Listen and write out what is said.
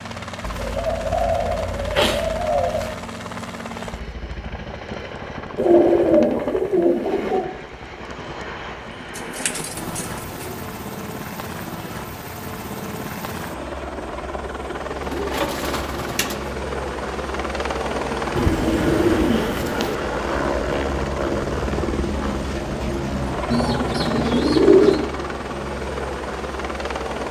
(no speech)